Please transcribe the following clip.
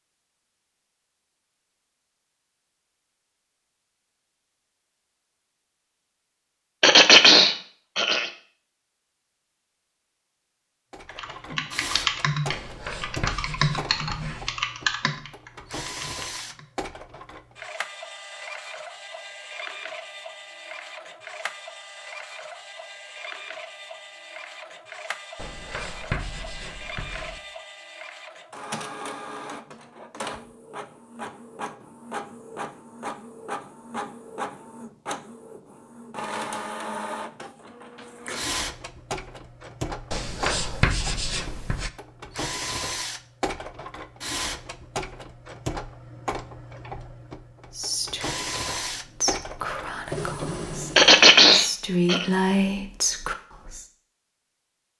Streetlights.